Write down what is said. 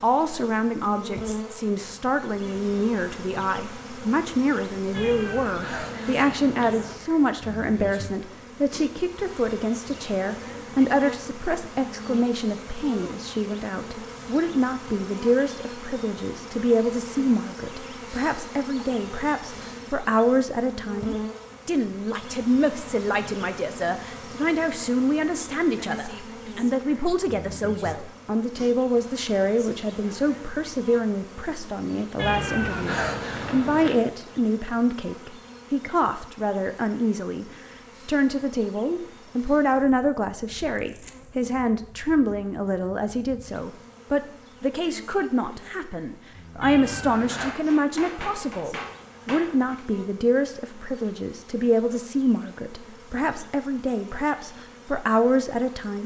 All surrounding objects seemed startlingly near to the eye, much nearer than they really were. The action added so much to her embarrassment that she kicked her foot against a chair and uttered a suppressed exclamation of pain as she went out. Would it not be the dearest of privileges to be able to see Margaret, perhaps every day, perhaps for hours at a time? "Delighted, most delighted, my dear sir, to find how soon we understand each other, and that we pull together so well." On the table was the sherry which had been so perseveringly pressed on me at the last interview, and by it a new pound cake. He coughed rather uneasily, turned to the table, and poured out another glass of sherry, his hand trembling a little as he did so. "But the case could not happen. I am astonished you can imagine it possible." Would it not be the dearest of privileges to be able to see Margaret, perhaps every day, perhaps for hours at a time?